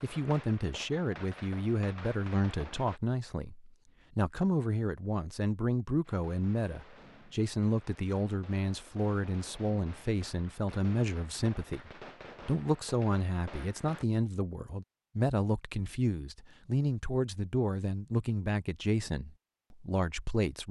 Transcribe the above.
If you want them to share it with you, you had better learn to talk nicely. Now come over here at once and bring Bruco and Meta." Jason looked at the older man's florid and swollen face and felt a measure of sympathy. "Don't look so unhappy. It's not the end of the world." Meta looked confused, leaning towards the door, then looking back at Jason. Large plates